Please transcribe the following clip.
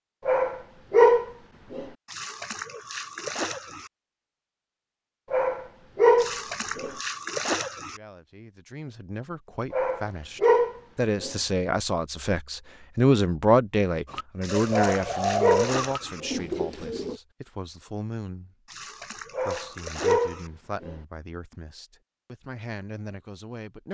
The dreams had never quite vanished. That is to say, I saw its effects, and it was in broad daylight on an ordinary afternoon in the middle of Oxford Street of all places. It was the full moon, rusty and dated and flattened by the earth mist. With my hand, and then it goes away, but no.